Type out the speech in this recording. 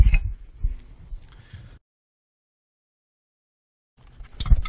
(no speech)